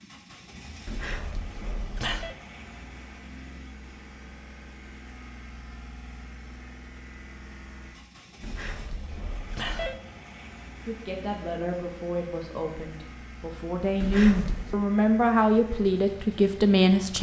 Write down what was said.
Could get that letter before it was opened. Before they knew. Remember how you pleaded to give the man his chance?